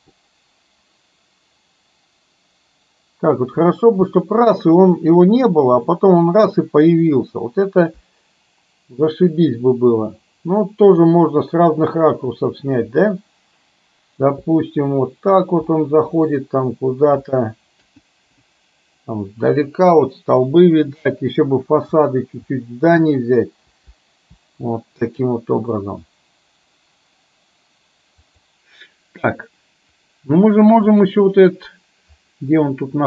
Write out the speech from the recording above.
Так, вот хорошо бы, чтобы раз и его не было, а потом он раз и появился. Вот это зашибись бы было. Ну, тоже можно с разных ракурсов снять, да? Допустим, вот так вот он заходит там куда-то. Там сдалека вот столбы видать. Еще бы фасады чуть-чуть зданий взять. Вот таким вот образом. Так. Ну, мы же можем еще вот этот... Где он тут находится?